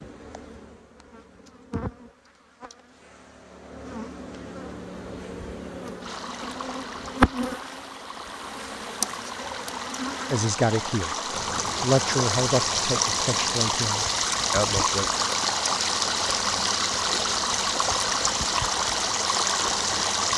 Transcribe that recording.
As he's got it here. Lecturer, how would that take the touch point here? That looks good.